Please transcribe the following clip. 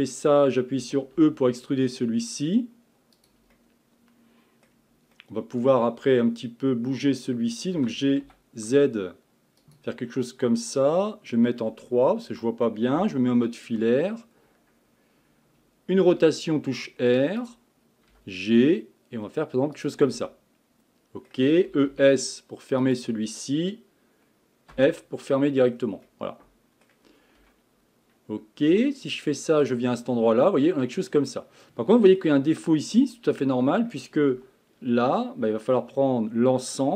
Et ça, j'appuie sur E pour extruder celui-ci. On va pouvoir après un petit peu bouger celui-ci. Donc j'ai Z, faire quelque chose comme ça. Je vais mettre en 3 parce que je ne vois pas bien. Je me mets en mode filaire. Une rotation, touche R, G, et on va faire par exemple quelque chose comme ça. OK, ES pour fermer celui-ci, F pour fermer directement. Voilà. OK, si je fais ça, je viens à cet endroit-là, vous voyez, on a quelque chose comme ça. Par contre, vous voyez qu'il y a un défaut ici, c'est tout à fait normal, puisque là, il va falloir prendre l'ensemble.